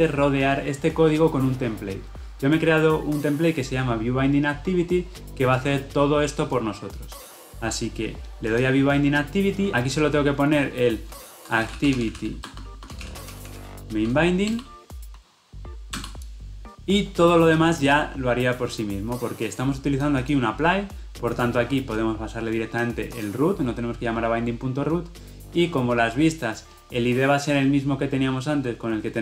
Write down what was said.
rodear este código con un template. Yo me he creado un template que se llama ViewBindingActivity que va a hacer todo esto por nosotros. Así que le doy a ViewBindingActivity, aquí solo tengo que poner el Activity MainBinding y todo lo demás ya lo haría por sí mismo porque estamos utilizando aquí un apply, por tanto aquí podemos pasarle directamente el root, no tenemos que llamar a binding.root y como las vistas el ID va a ser el mismo que teníamos antes con el que